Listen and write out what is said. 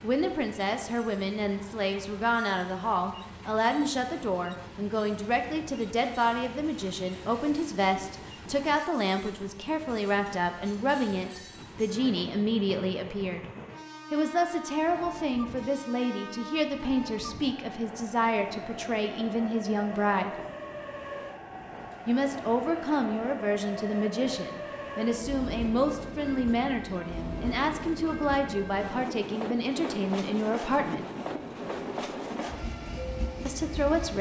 When the princess, her women, and the slaves were gone out of the hall, Aladdin shut the door, and going directly to the dead body of the magician, opened his vest, took out the lamp, which was carefully wrapped up, and rubbing it, the genie immediately appeared. It was thus a terrible thing for this lady to hear the painter speak of his desire to betray even his young bride. You must overcome your aversion to the magician, and assume a most friendly manner toward him, and ask him to oblige you by partaking of an entertainment in your apartment. To throw its